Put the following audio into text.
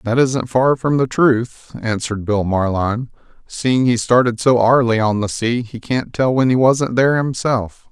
"That isn't far from the truth," answered Bill Marline. "Seeing he started so early on the sea, he can't tell when he wasn't there himself."